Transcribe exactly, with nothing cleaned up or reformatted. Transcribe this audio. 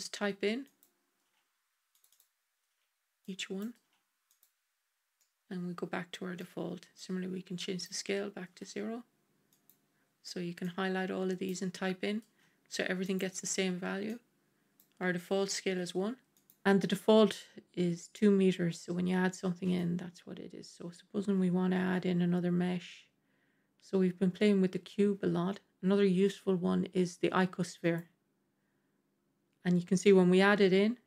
just type in each one and we go back to our default. Similarly, we can change the scale back to zero. So you can highlight all of these and type in so everything gets the same value. Our default scale is one and the default is two meters. So when you add something in, that's what it is. So supposing we want to add in another mesh. So we've been playing with the cube a lot. Another useful one is the icosphere. And you can see when we add it in,